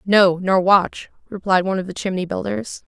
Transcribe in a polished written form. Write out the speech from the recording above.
"No, nor watch," replied one of the chimney builders.